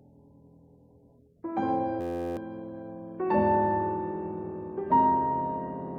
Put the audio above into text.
(no speech)